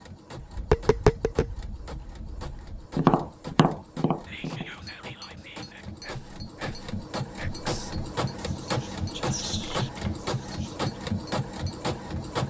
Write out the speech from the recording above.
(no speech)